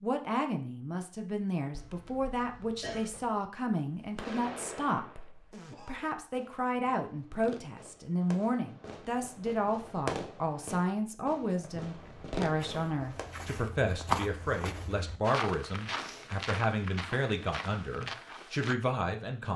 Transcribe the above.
What agony must have been theirs before that which they saw coming and could not stop? Perhaps they cried out in protest and in warning. Thus did all thought, all science, all wisdom perish on earth. To profess to be afraid lest barbarism, after having been fairly got under, should revive and